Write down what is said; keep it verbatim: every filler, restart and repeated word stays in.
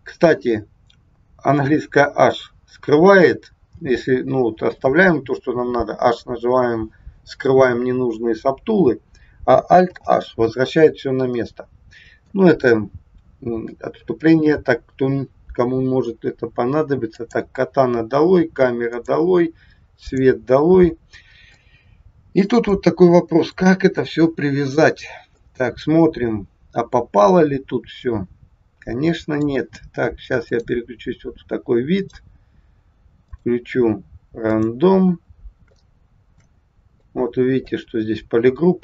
Кстати, английское H скрывает, если ну, вот оставляем то, что нам надо, H нажимаем, скрываем ненужные сабтулы, а Alt-H возвращает все на место. Ну, это отступление, так кто, кому может это понадобиться. Так, катана долой, камера долой, свет долой. И тут вот такой вопрос, как это все привязать. Так, смотрим, а попало ли тут все? Конечно, нет. Так, сейчас я переключусь вот в такой вид. Включу рандом. Вот увидите, что здесь полигрупп.